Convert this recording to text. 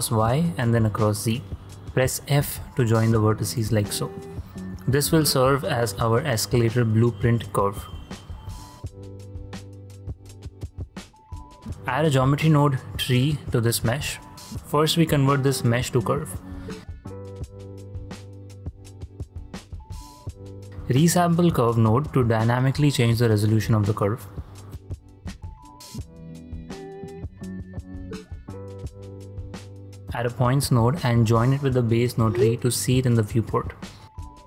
Y and then across Z. Press F to join the vertices like so. This will serve as our escalator blueprint curve. Add a geometry node tree to this mesh. First we convert this mesh to curve. Resample curve node to dynamically change the resolution of the curve. Add a points node and join it with the base node tree to see it in the viewport.